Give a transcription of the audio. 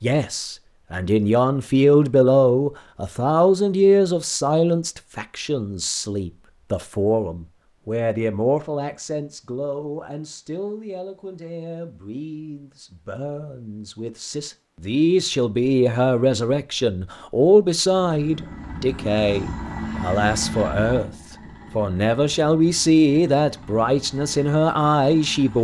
Yes, and in yon field below 1,000 years of silenced factions sleep, the Forum, where the immortal accents glow, and still the eloquent air breathes, burns with These shall be her resurrection, all beside decay. Alas for earth, for never shall we see that brightness in her eye she bore.